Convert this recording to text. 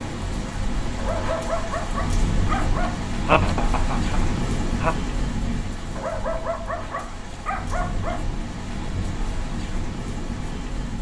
(no speech)